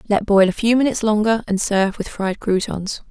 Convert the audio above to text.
Let boil a few minutes longer and serve with fried croutons.